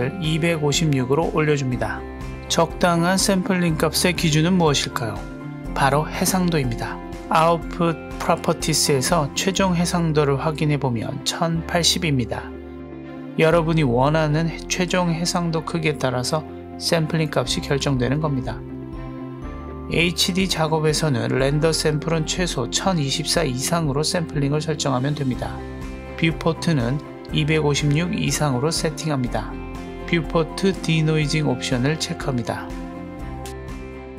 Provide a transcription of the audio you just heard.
256으로 올려줍니다. 적당한 샘플링 값의 기준은 무엇일까요? 바로 해상도입니다. Output Properties에서 최종 해상도를 확인해보면 1080입니다. 여러분이 원하는 최종 해상도 크기에 따라서 샘플링 값이 결정되는 겁니다. HD 작업에서는 렌더 샘플은 최소 1024 이상으로 샘플링을 설정하면 됩니다. 뷰포트는 256 이상으로 세팅합니다. 뷰포트 디노이징 옵션을 체크합니다.